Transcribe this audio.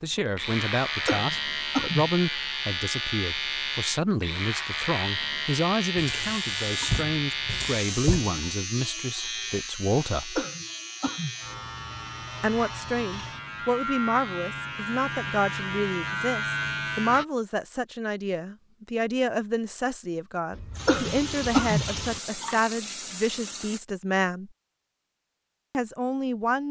The sheriff went about the task, but Robin had disappeared, for suddenly amidst the throng his eyes had encountered those strange grey-blue ones of Mistress Fitzwalter. And what's strange, what would be marvellous, is not that God should really exist. The marvel is that such an idea, the idea of the necessity of God, should enter the head of such a savage, vicious beast as man. Has only one